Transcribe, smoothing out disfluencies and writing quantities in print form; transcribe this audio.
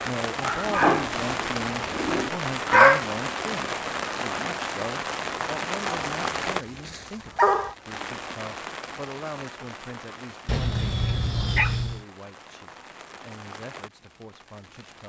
No, the ball then jumped in. People have done the wrong thing. So much so that one would not dare even to think of it. Here's TikTok, but allow me to imprint at least one baby hair on his pearly white cheek. In his efforts to force upon TikTok